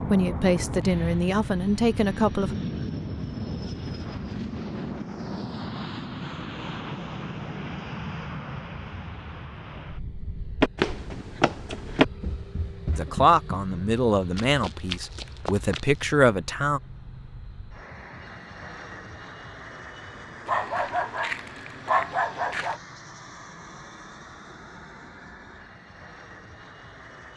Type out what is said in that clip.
When he had placed the dinner in the oven and taken a couple of... The clock on the middle of the mantelpiece with a picture of a town.